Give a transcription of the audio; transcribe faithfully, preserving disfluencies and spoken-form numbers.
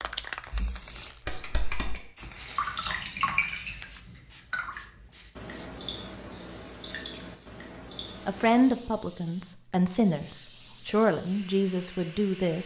A friend of publicans and sinners. Surely Jesus would do this